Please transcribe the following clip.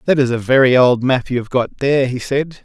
"That is a very old map you've got there," he said.